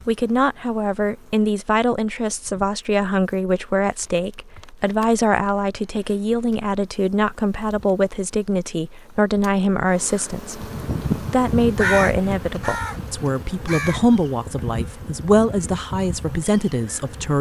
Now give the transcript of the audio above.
We could not, however, in these vital interests of Austria-Hungary which were at stake, advise our ally to take a yielding attitude not compatible with his dignity, nor deny him our assistance. That made the war inevitable. Were people of the humble walks of life, as well as the highest representatives of Turkey.